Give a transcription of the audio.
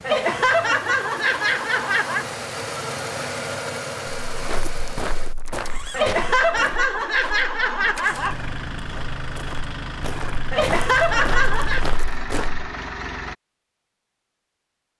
(no speech)